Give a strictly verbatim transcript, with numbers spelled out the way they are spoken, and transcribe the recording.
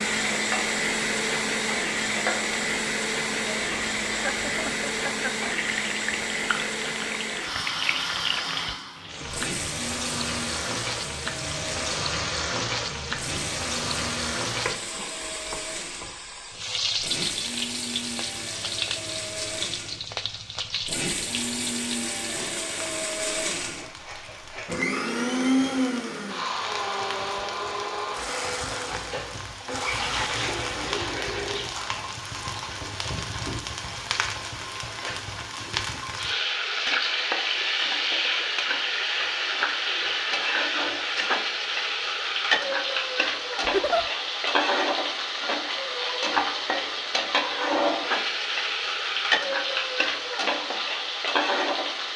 (no speech)